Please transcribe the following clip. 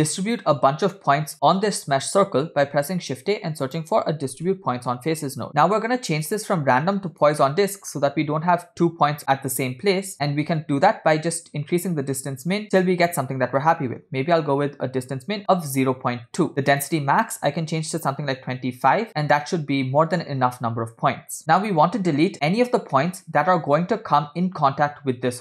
Distribute a bunch of points on this mesh circle by pressing Shift A and searching for a distribute points on faces node. Now we're going to change this from random to poise on disk so that we don't have 2 points at the same place, and we can do that by just increasing the distance min till we get something that we're happy with. Maybe I'll go with a distance min of 0.2. The density max I can change to something like 25, and that should be more than enough number of points. Now we want to delete any of the points that are going to come in contact with this